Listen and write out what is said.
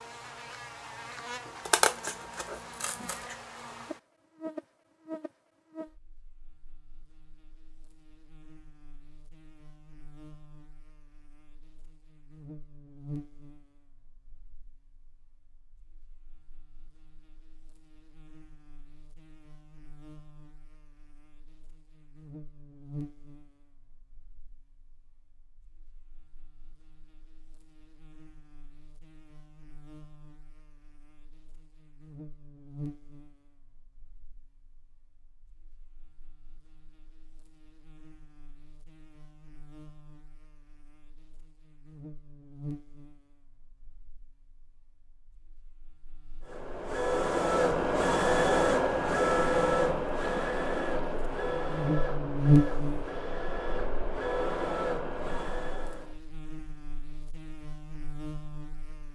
(no speech)